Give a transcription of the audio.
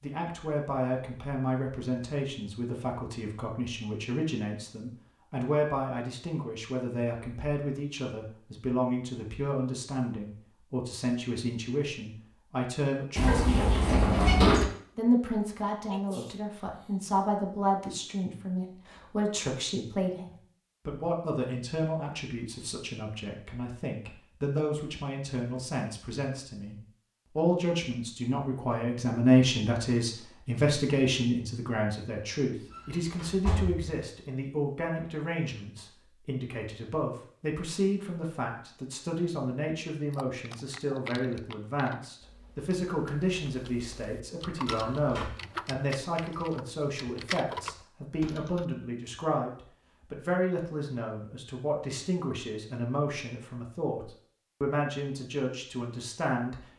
The act whereby I compare my representations with the faculty of cognition which originates them, and whereby I distinguish whether they are compared with each other as belonging to the pure understanding or to sensuous intuition, I term transcendental. Then the prince got down and looked at her foot, and saw by the blood that streamed from it what a trick she had played him. But what other internal attributes of such an object can I think than those which my internal sense presents to me? All judgments do not require examination, that is, investigation into the grounds of their truth. It is considered to exist in the organic derangements indicated above. They proceed from the fact that studies on the nature of the emotions are still very little advanced. The physical conditions of these states are pretty well known, and their psychical and social effects have been abundantly described, but very little is known as to what distinguishes an emotion from a thought. To imagine, to judge, to understand